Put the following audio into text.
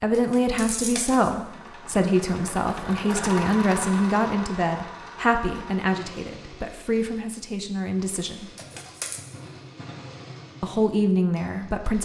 "Evidently it has to be so," said he to himself, and hastily undressing, he got into bed, happy and agitated, but free from hesitation or indecision. The whole evening there, but